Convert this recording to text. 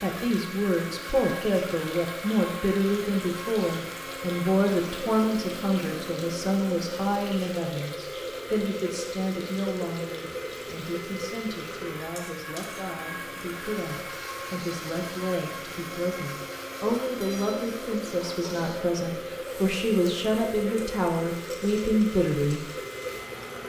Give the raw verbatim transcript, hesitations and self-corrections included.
At these words poor Tearful wept more bitterly than before, and bore the torments of hunger till the sun was high in the heavens. Then he could stand it no longer, and he consented to allow his left eye to be put out, and his left leg to be broken. Only the lovely princess was not present, for she was shut up in her tower, weeping bitterly.